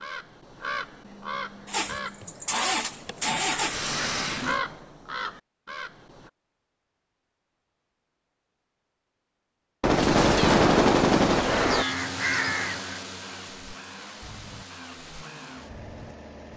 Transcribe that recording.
(no speech)